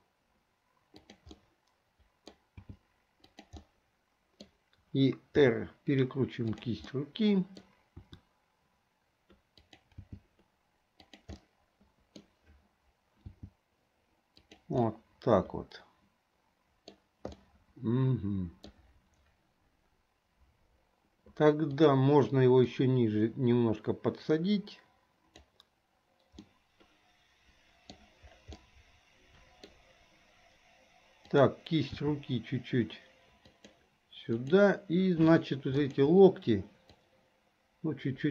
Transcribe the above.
И R перекручиваем кисть руки. Вот так вот. Угу. Тогда можно его еще ниже немножко подсадить. Так, кисть руки чуть-чуть сюда. И значит вот эти локти, ну чуть-чуть